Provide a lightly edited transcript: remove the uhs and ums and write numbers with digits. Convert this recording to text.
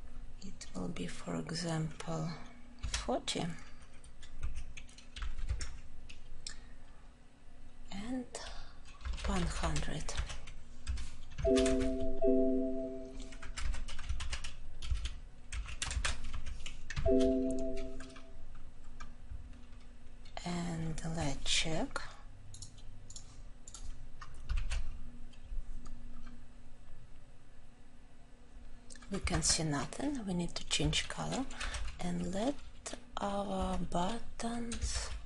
it will be, for example, 40. And 100. And let's check. We can see nothing. We need to change color, and let our buttons